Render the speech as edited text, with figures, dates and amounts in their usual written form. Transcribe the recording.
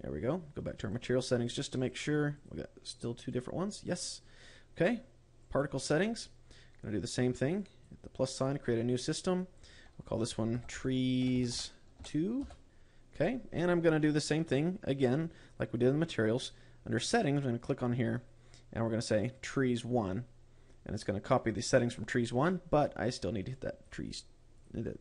There we go. Go back to our material settings just to make sure. We got still 2 different ones. Yes. Okay. Particle settings. Going to do the same thing. Hit the plus sign to create a new system. We'll call this one trees 2. Okay. And I'm going to do the same thing again like we did in the materials. Under settings, I'm going to click on here and we're going to say trees 1. And it's going to copy the settings from trees 1, but I still need to hit that